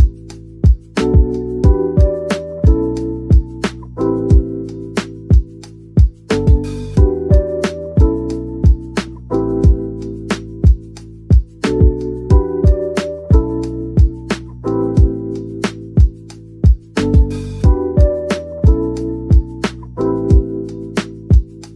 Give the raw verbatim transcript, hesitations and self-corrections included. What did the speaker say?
(no speech)